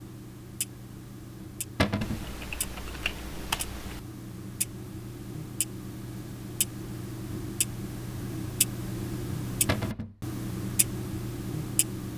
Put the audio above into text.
(no speech)